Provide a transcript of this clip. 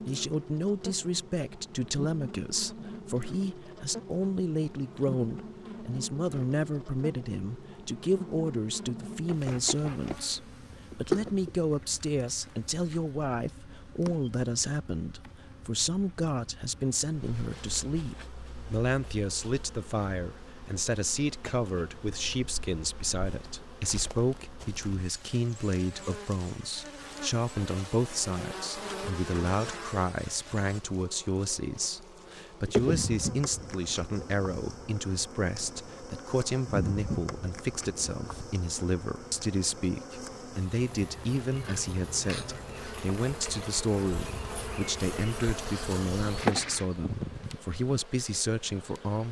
He showed no disrespect to Telemachus, for he has only lately grown, and his mother never permitted him to give orders to the female servants. But let me go upstairs and tell your wife all that has happened, for some god has been sending her to sleep." Melanthius lit the fire and set a seat covered with sheepskins beside it. As he spoke, he drew his keen blade of bronze, sharpened on both sides, and with a loud cry sprang towards Ulysses. But Ulysses instantly shot an arrow into his breast that caught him by the nipple and fixed itself in his liver. Did he speak, and they did even as he had said. They went to the storeroom, which they entered before Melanthius saw them, for he was busy searching for arms